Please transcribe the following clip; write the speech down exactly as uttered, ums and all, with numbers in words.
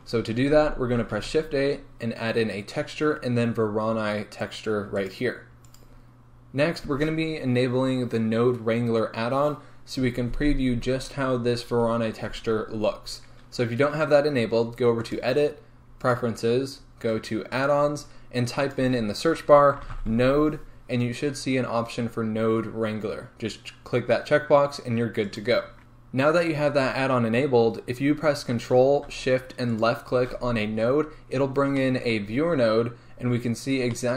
So to do that, we're going to press Shift A and add in a texture and then Voronoi texture right here. Next, we're going to be enabling the Node Wrangler add-on so we can preview just how this Voronoi texture looks. So if you don't have that enabled, go over to Edit, Preferences, go to Add-ons, and type in in the search bar Node, and you should see an option for Node Wrangler. Just click that checkbox and you're good to go. Now that you have that add-on enabled, if you press Control, Shift, and left click on a node, it'll bring in a viewer node and we can see exactly